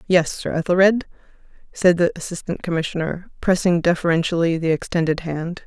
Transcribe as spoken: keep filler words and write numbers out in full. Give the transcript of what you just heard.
"Yes, Sir Ethelred," said the Assistant Commissioner, pressing deferentially the extended hand.